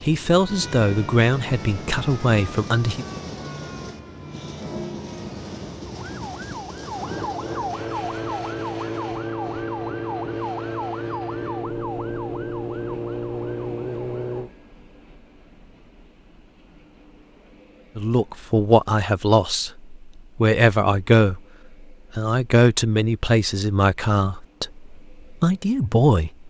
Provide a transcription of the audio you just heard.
He felt as though the ground had been cut away from under him. Look for what I have lost wherever I go, and I go to many places in my car. My dear boy,